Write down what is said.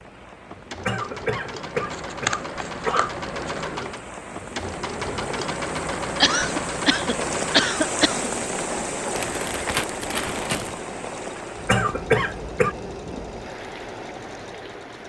(no speech)